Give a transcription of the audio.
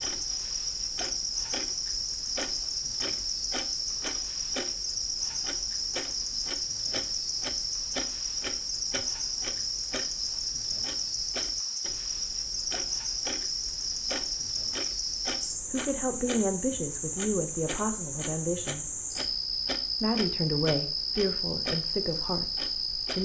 Who could help being ambitious with you as the apostle of ambition? Maddie turned away, fearful and sick of heart.